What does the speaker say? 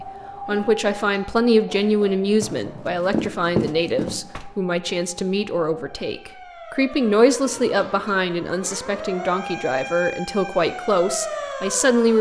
on which I find plenty of genuine amusement by electrifying the natives, whom I chance to meet or overtake. Creeping noiselessly up behind an unsuspecting donkey driver until quite close, I suddenly